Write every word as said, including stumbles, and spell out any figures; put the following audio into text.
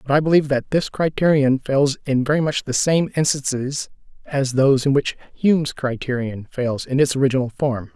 But I believe that this criterion fails in very much the same instances as those in which Hume's criterion fails in its original form.